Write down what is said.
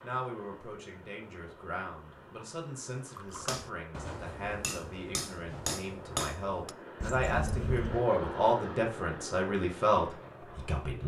Now we were approaching dangerous ground, but a sudden sense of his sufferings at the hands of the ignorant came to my help, and I asked to hear more with all the deference I really felt. He got me